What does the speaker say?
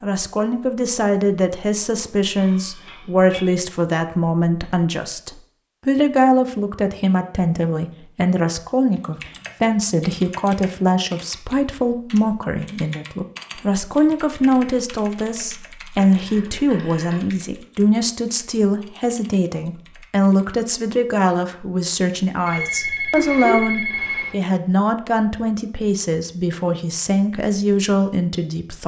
Raskolnikov decided that his suspicions were, at least for that moment, unjust. Svidrigaïlov looked at him attentively, and Raskolnikov fancied he caught a flash of spiteful mockery in that look. Raskolnikov noticed all this, and he too was uneasy. Dunya stood still, hesitating, and looked at Svidrigaïlov with searching eyes. He was alone. He had not gone 20 paces before he sank as usual into deep thought.